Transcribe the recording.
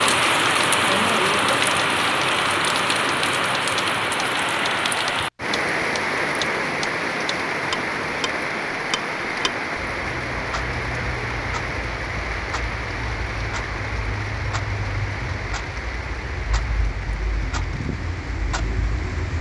(no speech)